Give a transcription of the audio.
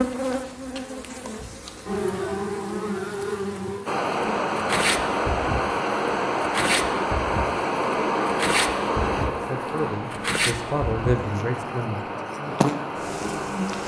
His father lived in Great Splendor.